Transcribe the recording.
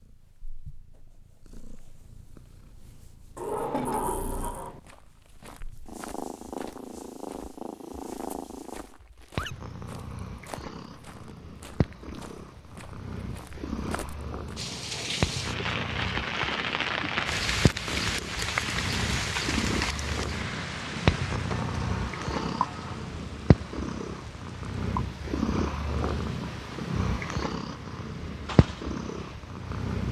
(no speech)